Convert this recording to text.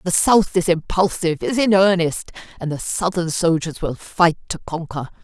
The South is impulsive, is in earnest, and the Southern soldiers will fight to conquer.